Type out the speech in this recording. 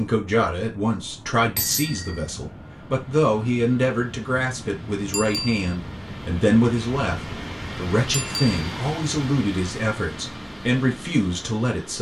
Kojata at once tried to seize the vessel, but though he endeavored to grasp it with his right hand and then with his left, the wretched thing always eluded his efforts and refused to let itself